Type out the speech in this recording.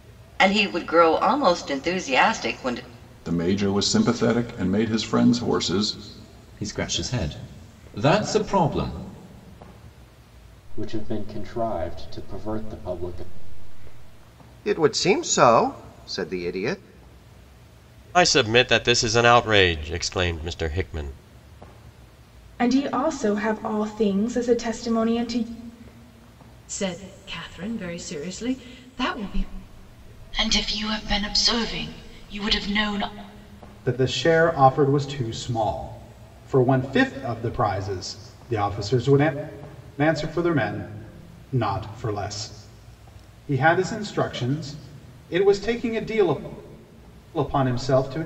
And he would grow almost enthusiastic when the Major was sympathetic and made his friends horses. He scratched his head. That's a problem. Which have been contrived to pervert the public. It would seem so, said the Idiot. I submit that this is an outrage, exclaimed Mr. Hickman. And ye also have all things as a testimony unto you, said Catherine very seriously. That will be. And if you have been observing, you would have known that the share offered was too small. For 1/5 of the prizes, the officers would answer for their men, not for less. He had his instructions. It was taking a deal upon himself to